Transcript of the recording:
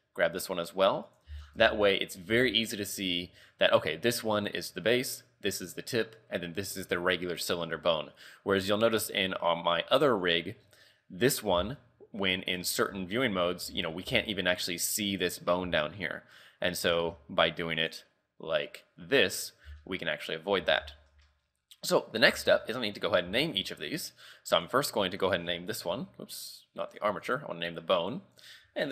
Grab this one as well. That way it's very easy to see that, okay, this one is the base, this is the tip, and then this is the regular cylinder bone. Whereas you'll notice in my other rig, this one, when in certain viewing modes, you know, we can't even actually see this bone down here. And so by doing it like this, we can actually avoid that. So the next step is I need to go ahead and name each of these. So I'm first going to go ahead and name this one. Oops, not the armature. I want to name the bone.